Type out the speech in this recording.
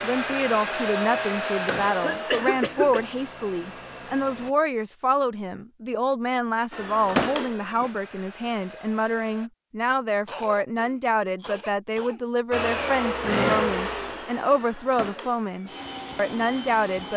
Then Theodulf heeded nothing save the battle, but ran forward hastily, and those warriors followed him, the old man last of all, holding the hauberk in his hand, and muttering. Now therefore none doubted but that they would deliver their friends from the Romans, and overthrow the foemen.